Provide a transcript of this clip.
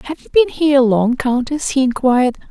"Have you been here long, Countess?" he inquired.